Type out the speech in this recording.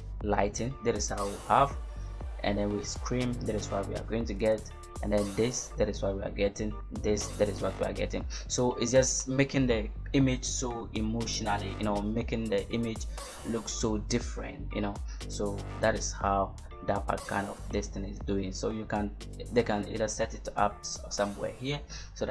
lighting, that is how we have, and then with screen, that is what we are going to get, and then this, that is what we are getting, this, that is what we are getting. So it's just making the image so emotionally, you know, making the image look so different, you know. So that is how that part kind of this thing is doing. So they can either set it up somewhere here so that